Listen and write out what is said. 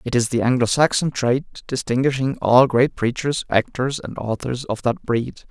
It is the Anglo-Saxon trait distinguishing all great preachers, actors, and authors of that breed.